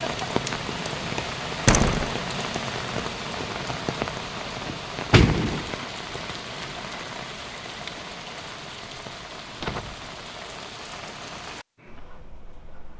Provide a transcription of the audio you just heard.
(no speech)